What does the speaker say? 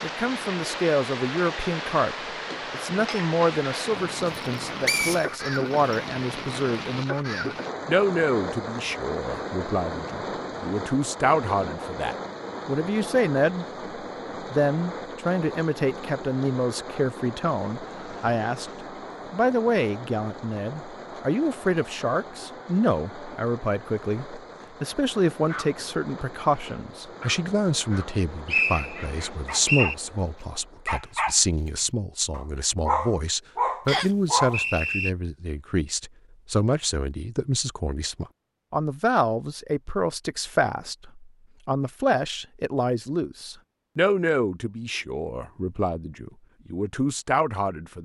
It comes from the scales of a European carp. It's nothing more than a silver substance that collects in the water and is preserved in ammonia. No, to be sure, replied the Duke. You were too stout-hearted for that. Whatever you say, Ned. Then, trying to imitate Captain Nemo's carefree tone, I asked, "By the way, gallant Ned, are you afraid of sharks?" "No," I replied quickly, "especially if one takes certain precautions." As she glanced from the table to the fireplace, where the smallest of all possible kettles was singing a small song in a small voice, her inward satisfaction evidently increased, so much so indeed that Mrs. Cornby smiled. "On the valves, a pearl sticks fast. On the flesh, it lies loose." No, to be sure, replied the Jew. You were too stout-hearted for